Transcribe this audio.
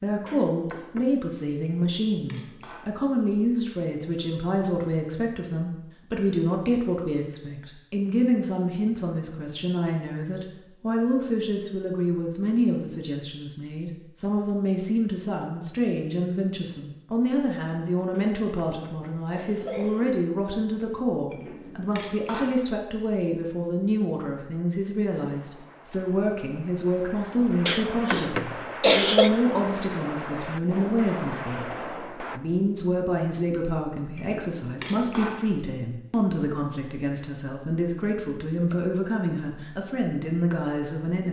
They are called labor-saving machines, a commonly used phrase which implies what we expect of them, but we do not get what we expect. In giving some hints on this question, I know that, while all socialists will agree with many of the suggestions made, some of them may seem to some strange and venturesome. On the other hand, the ornamental part of modern life is already rotten to the core, and must be utterly swept away before the new order of things is realized. So working, his work must always be profitable. Therefore no obstacle must be thrown in the way of his work. The means whereby his labour power can be exercised must be free to him. On to the conflict against herself, and is grateful to him for overcoming her, a friend in the guise of an enemy.